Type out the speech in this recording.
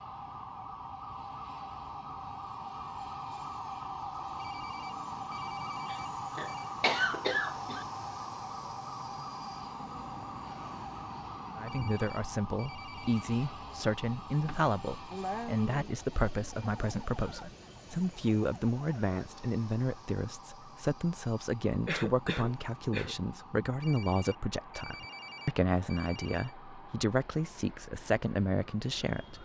Thither are simple, easy, certain, infallible, and that is the purpose of my present proposal. Some few of the more advanced and inveterate theorists set themselves again to work upon calculations regarding the laws of projectile. American has an idea. He directly seeks a second American to share it.